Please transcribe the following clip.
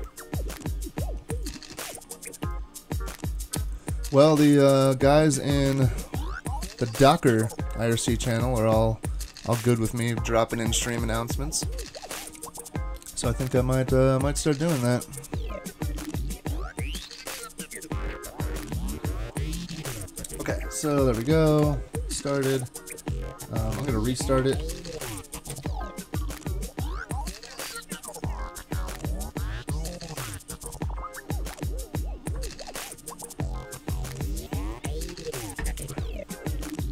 Well, the guys in the Docker IRC channel are all good with me dropping in stream announcements. So I think I might start doing that. Okay, so there we go. Started. I'm gonna restart it.